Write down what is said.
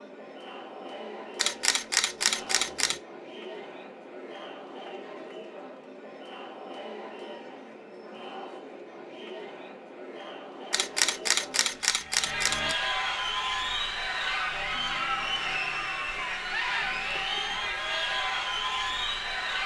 (no speech)